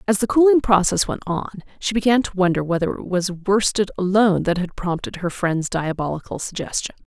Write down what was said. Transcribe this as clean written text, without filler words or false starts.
As the cooling process went on, she began to wonder whether it was worsted alone that had prompted her friend's diabolical suggestion.